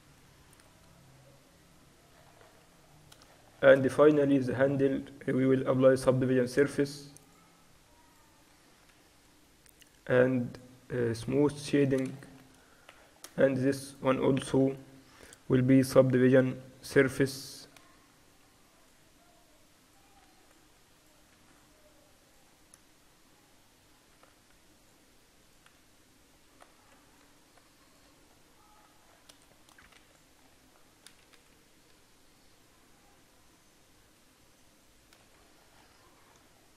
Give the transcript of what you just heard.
And finally the handle, we will apply subdivision surface and smooth shading, and this one also will be subdivision surface.